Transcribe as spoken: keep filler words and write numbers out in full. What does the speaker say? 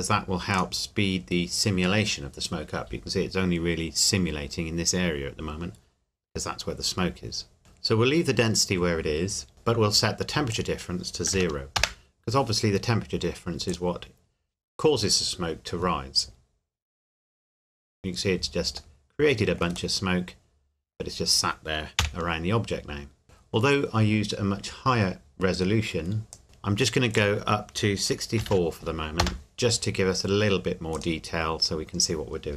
as that will help speed the simulation of the smoke up. You can see it's only really simulating in this area at the moment, because that's where the smoke is. So we'll leave the density where it is, but we'll set the temperature difference to zero, because obviously the temperature difference is what causes the smoke to rise. You can see it's just created a bunch of smoke, but it's just sat there around the object now. Although I used a much higher resolution, I'm just going to go up to sixty-four for the moment, just to give us a little bit more detail so we can see what we're doing.